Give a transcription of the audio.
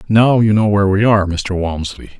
Now you know where we are, Mr. Walmsley.